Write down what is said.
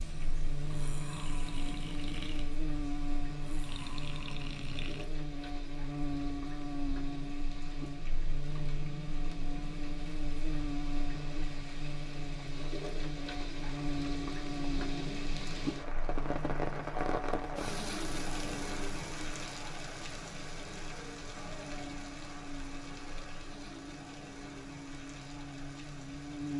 (no speech)